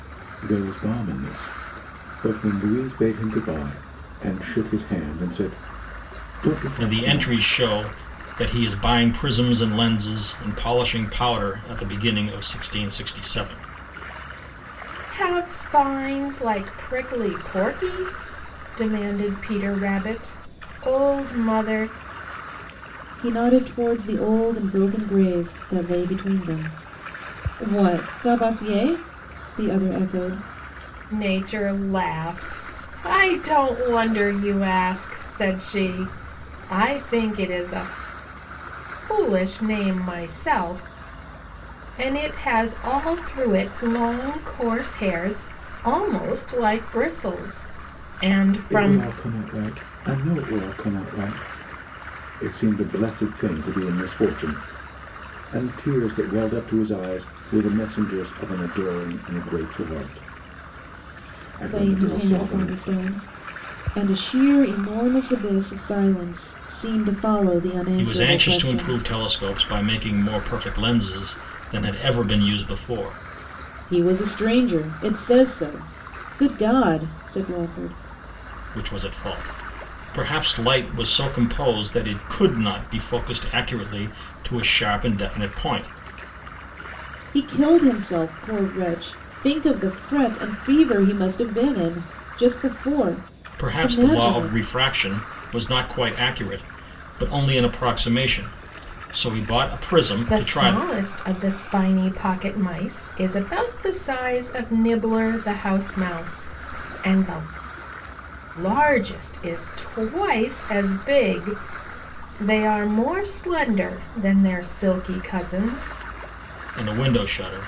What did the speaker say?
There was balm in this, but when Louise bade him goodbye and shook his hand and said, the entries show that he is buying prisms and lenses and polishing powder at the beginning of 1667. Have spines like Prickly Porky? Demanded Peter Rabbit. Old Mother. He nodded towards the old and broken grave that lay between them. What, Sabatier? The other echoed. Nature laughed. I don't wonder you ask, said she. I think it is a foolish name myself, and it has all through it long, coarse hairs, almost like bristles. And from... It will all come out right. I know it will all come out right. It seemed a blessed thing to be in misfortune, and the tears that welled up to his eyes were the messengers of an adoring and a grateful heart. And laying his hand upon the stone, and a sheer, enormous abyss of silence seemed to follow the unanswerable He was anxious question. To improve telescopes by making more perfect lenses than had ever been used before. He was a stranger. It says so. Good God, said Walford. Which was at fault. Perhaps light was so composed that it could not be focused accurately to a sharp and definite point. He killed himself, poor wretch. Think of the fret and fever he must have been in just before. Perhaps the law of refraction was not quite accurate, but only an approximation. So he bought a prism to try... The smallest of the spiny pocket mice is about the size of Nibbler the house mouse, and the largest is twice as big. They are more slender than their silky cousins. And a window shutter